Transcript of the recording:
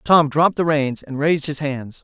Tom dropped the reins and raised his hands.